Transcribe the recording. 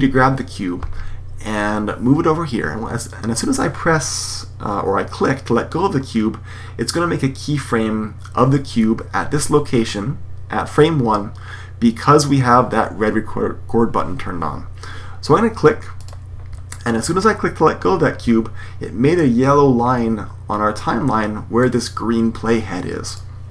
to grab the cube and move it over here. And as soon as I press or I click to let go of the cube, it's going to make a keyframe of the cube at this location at frame 1 because we have that red record button turned on. So I'm going to click, and as soon as I click to let go of that cube, it made a yellow line on our timeline where this green playhead is.